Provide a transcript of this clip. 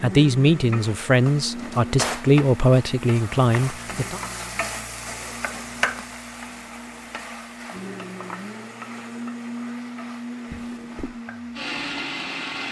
At these meetings of friends, artistically or poetically inclined,